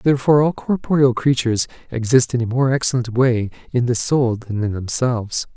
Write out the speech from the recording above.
Therefore all corporeal creatures exist in a more excellent way in the soul than in themselves.